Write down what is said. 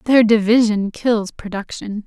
Their division kills production.